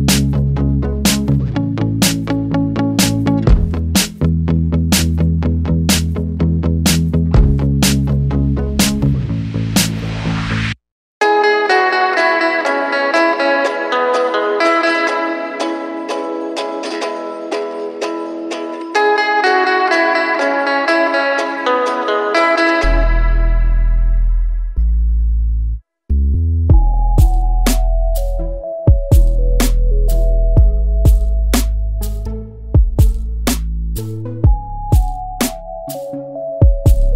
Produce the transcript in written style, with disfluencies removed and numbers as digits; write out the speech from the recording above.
(no speech)